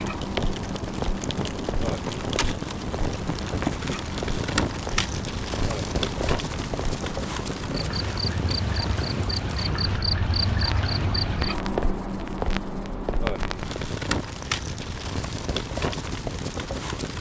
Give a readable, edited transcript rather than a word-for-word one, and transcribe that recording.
(no speech)